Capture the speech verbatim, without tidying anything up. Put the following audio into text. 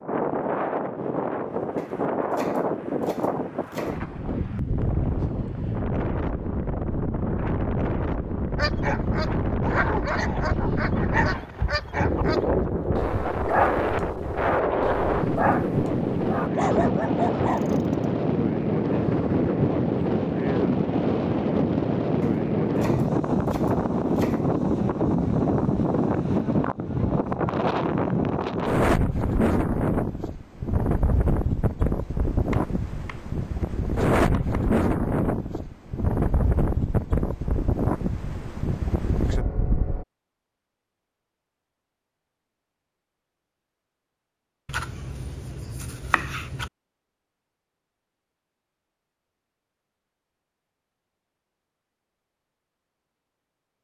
(no speech)